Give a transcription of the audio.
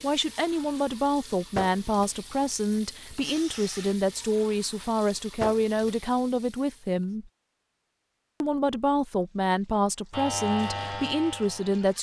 Why should anyone but a Barthorpe man, past or present, be interested in that story so far as to carry an old account of it with him? Anyone but a Barthorpe man, past or present, be interested in that